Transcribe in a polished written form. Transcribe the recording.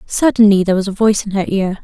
Suddenly there was a voice in her ear.